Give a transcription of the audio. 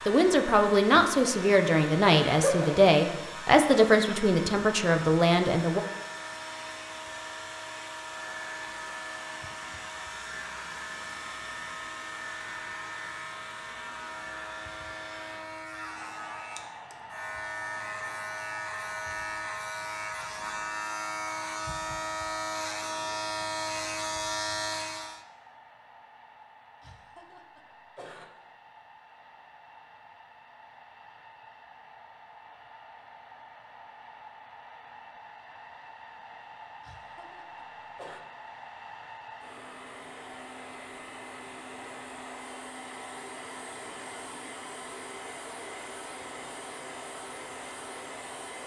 The winds are probably not so severe during the night as through the day, as the difference between the temperature of the land and the water.